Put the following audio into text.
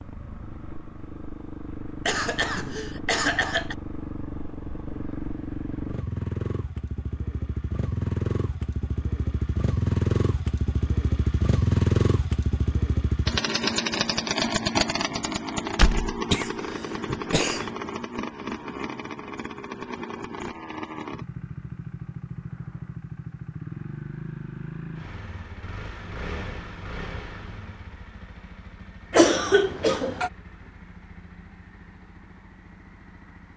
(no speech)